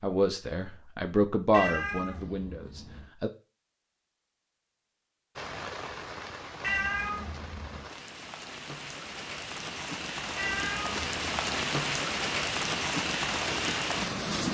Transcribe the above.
I was there. I broke a bar of one of the windows.